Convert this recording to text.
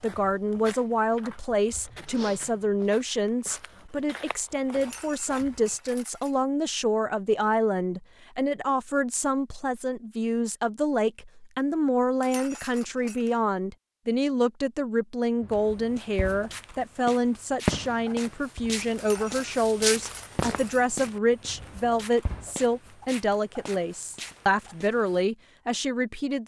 The garden was a wild place to my southern notions, but it extended for some distance along the shore of the island, and it offered some pleasant views of the lake and the moorland country beyond. Then he looked at the rippling golden hair that fell in such shining profusion over her shoulders, at the dress of rich velvet, silk, and delicate lace, laughed bitterly as she repeated